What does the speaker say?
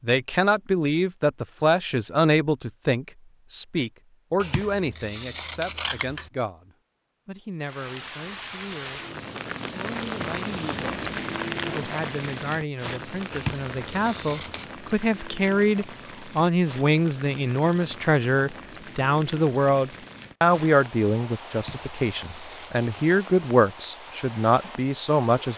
They cannot believe that the flesh is unable to think, speak, or do anything except against God. But he never returns to the earth. Only the mighty eagle, who had been the guardian of the princess and of the castle, could have carried on his wings the enormous treasure down to the world. Now we are dealing with justification, and here good works should not be so much as